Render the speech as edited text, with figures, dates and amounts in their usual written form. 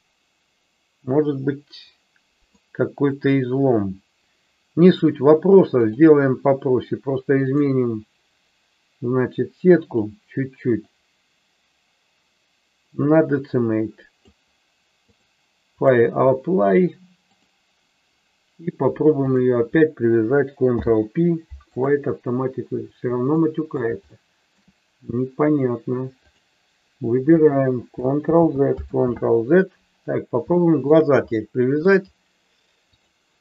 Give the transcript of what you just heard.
Может быть, какой-то излом. Не суть вопроса, сделаем попроще. Просто изменим, значит, сетку чуть-чуть на Decimate. Apply. И попробуем ее опять привязать Ctrl-P. Quiet Automatic все равно матюкается. Непонятно. Выбираем Ctrl-Z, Ctrl-Z. Так, попробуем глаза теперь привязать.